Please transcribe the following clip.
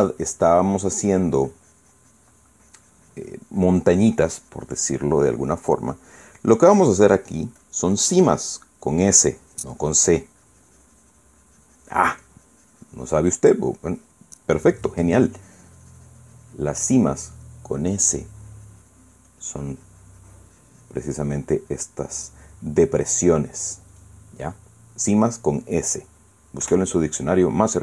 estábamos haciendo montañitas, por decirlo de alguna forma, lo que vamos a hacer aquí son cimas con S, no con C. ¿No sabe usted? Bueno, perfecto, genial. Las cimas con S son precisamente estas depresiones, ¿ya? Cimas con S. Búsquelo en su diccionario más cercano.